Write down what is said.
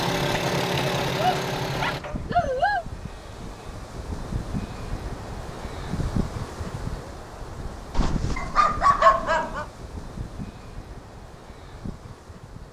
(no speech)